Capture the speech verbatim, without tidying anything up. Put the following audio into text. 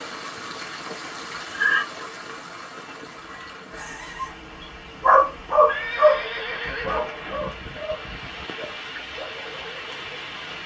(no speech)